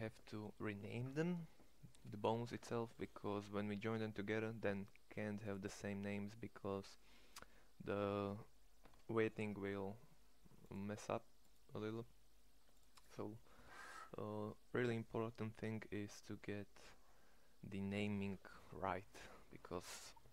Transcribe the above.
have to rename them, the bones itself, because when we join them together then can't have the same names, because the weighting will mess up a little. So really important thing is to get the naming right, because